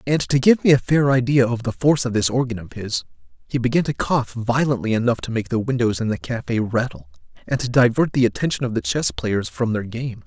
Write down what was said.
And to give me a fair idea of the force of this organ of his, he began to cough violently enough to make the windows in the cafe rattle, and to divert the attention of the chess players from their game.